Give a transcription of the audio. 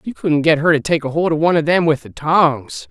You couldn't get her to take a hold of one of them with the tongs.